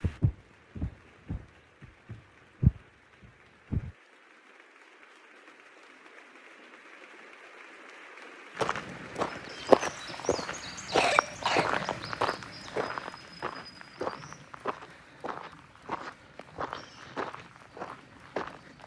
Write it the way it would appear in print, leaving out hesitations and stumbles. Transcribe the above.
(no speech)